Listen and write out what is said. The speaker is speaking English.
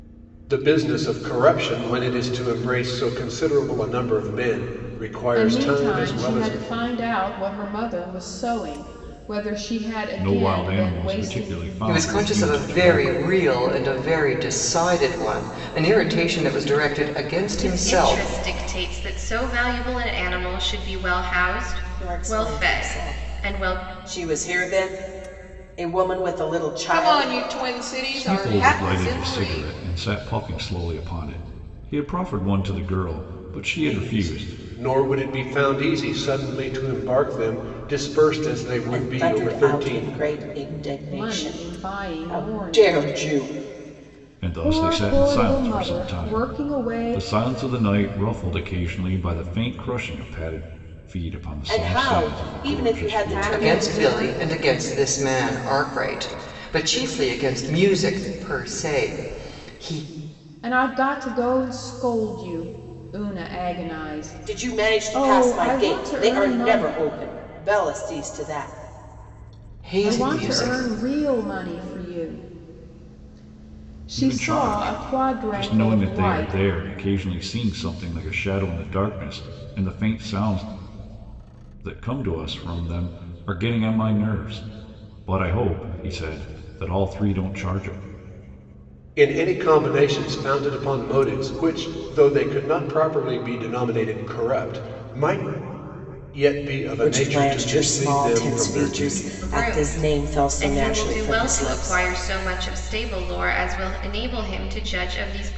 The business of corruption, when it is to embrace so considerable a number of men, requires time as well as... she had to find out what her mother was sowing, whether she had again no wild animals particularly found. He was conscious of a very real and a very decided one, an irritation that was directed against himself. His interest dictates that so valuable an animal should be well housed, well fed, and well... She was here then? A woman with a little child? Come on, you Twin Cities, our lighted a cigarette and sat puffing slowly upon it. He had proffered one to the girl, but she had refused. Nor would it be found easy suddenly to embark them, dispersed as they would be over 13. Great indignation. How dare you? And thus they sat in silence for some time. The silence of the night ruffled occasionally by the faint crushing of padded feet upon the soft sands. Even if you had to against Billy and against this man, Arkwright, but chiefly against music per se. And I've got to go and scold you, Una agonized. Did you manage to pass my gate? They are never open. Bella sees to that. I want to earn real money for you. She saw a quadrangle just knowing that they are there and occasionally seeing something like a shadow in the darkness, and the faint sounds that come to us from them are getting on my nerves. But I hope, he said, that all three don't charge it. In any combinations founded upon motives which, though they could not properly be denominated corrupt, might yet be of a nature to mislead them from their duty. At this name fell so naturally from his lips. And he will do well to acquire so much of stable lore as will enable him to judge of these